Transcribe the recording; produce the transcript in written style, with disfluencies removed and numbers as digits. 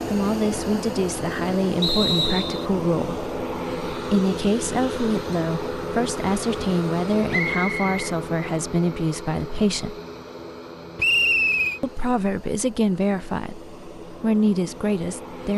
From all this we deduce the highly important practical rule. In a case of Whitlow, first ascertain whether and how far sulfur has been abused by the patient. The proverb is again verified. Where need is greatest, there